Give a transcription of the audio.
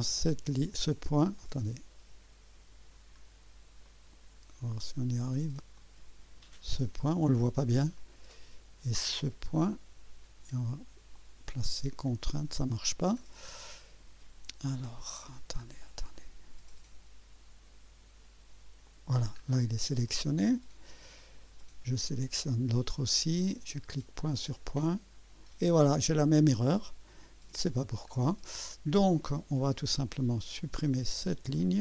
ce point, attendez, on va voir si on y arrive. Ce point, on ne le voit pas bien. Et ce point, et on va placer contrainte, ça ne marche pas. Alors, attendez. Voilà, là il est sélectionné. Je sélectionne l'autre aussi. Je clique point sur point. Et voilà, j'ai la même erreur. Je ne sais pas pourquoi. Donc, on va tout simplement supprimer cette ligne.